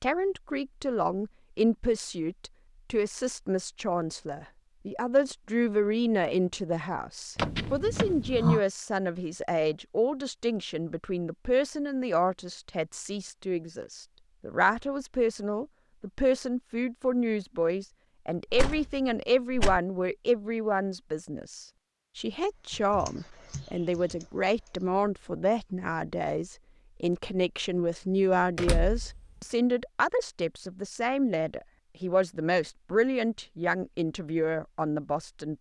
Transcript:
Tarrant creaked along in pursuit to assist Miss Chancellor. The others drew Verena into the house. For this ingenuous son of his age, all distinction between the person and the artist had ceased to exist. The writer was personal, the person food for newsboys, and everything and everyone were everyone's business. She had charm, and there was a great demand for that nowadays, in connection with new ideas. Ascended other steps of the same ladder. He was the most brilliant young interviewer on the Boston